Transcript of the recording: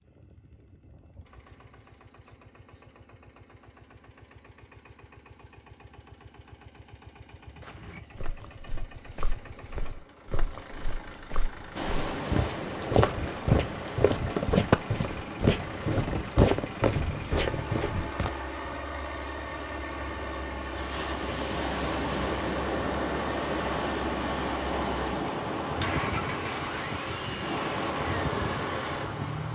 (no speech)